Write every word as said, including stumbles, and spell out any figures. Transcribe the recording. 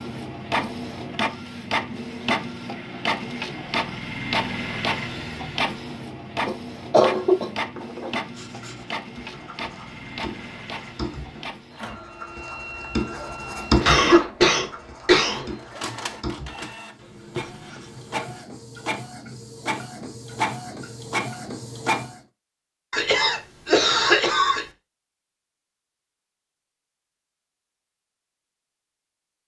(no speech)